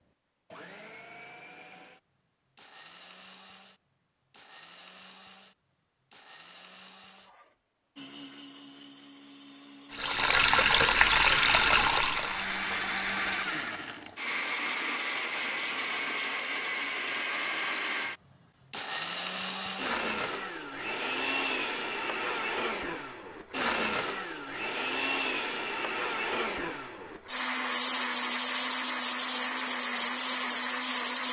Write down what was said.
(no speech)